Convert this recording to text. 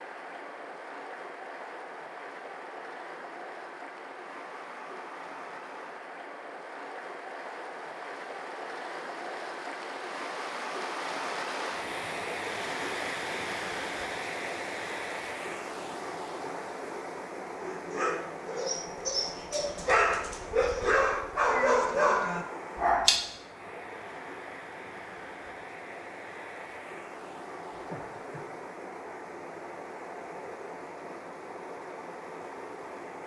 (no speech)